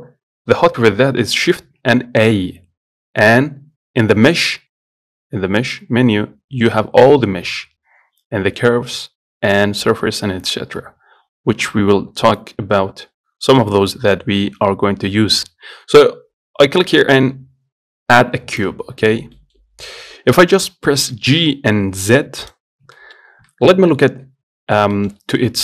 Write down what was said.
the hot pivot there is Shift and A, and in the mesh menu you have all the mesh and the curves and surface and etc., which we will talk about some of those that we are going to use. So I click here and add a cube. Okay, if I just press G and Z, let me look at to its